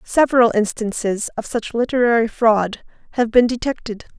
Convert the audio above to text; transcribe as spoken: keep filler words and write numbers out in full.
Several instances of such literary fraud have been detected.